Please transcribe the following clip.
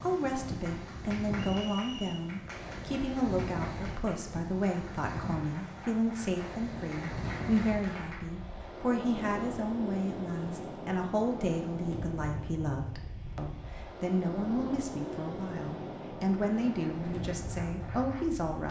"I'll rest a bit and then go along down, keeping a lookout for puss by the way," thought Conny, feeling safe and free, and very happy, for he had his own way at last, and a whole day to lead the life he loved. "Then no one will miss me for a while, and when they do you just say, 'Oh, he's all right.'"